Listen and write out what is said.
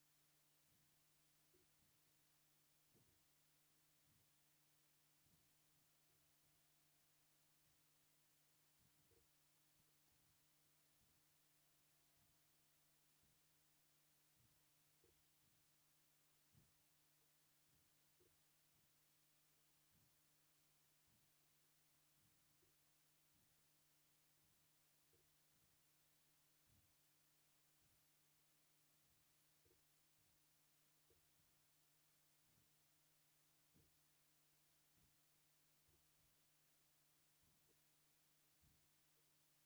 (no speech)